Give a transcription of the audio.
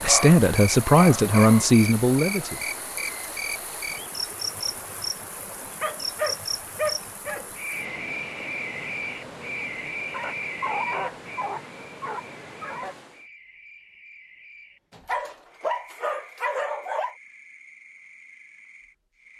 I stared at her, surprised at her unseasonable levity.